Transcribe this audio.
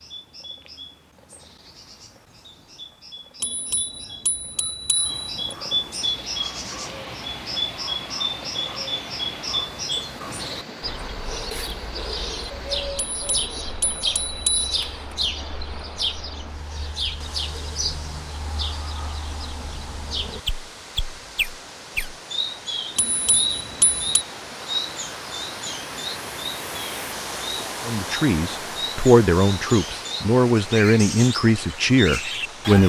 From the trees toward their own troops, nor was there any increase of cheer when the